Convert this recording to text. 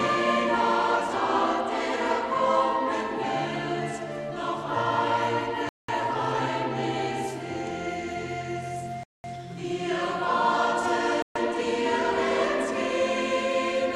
(no speech)